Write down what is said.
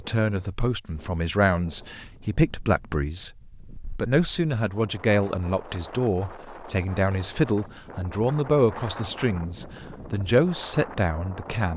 turn of the postman from his rounds, he picked blackberries. But no sooner had Roger Gale unlocked his door, taken down his fiddle, and drawn the bow across the strings, than Joe set down the can